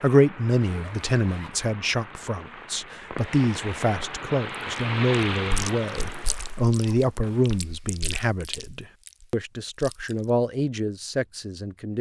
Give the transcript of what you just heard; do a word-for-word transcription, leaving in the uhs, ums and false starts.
A great many of the tenements had shop fronts, but these were fast closed and mouldering away, only the upper rooms being inhabited. Distinguished destruction of all ages, sexes, and conditions.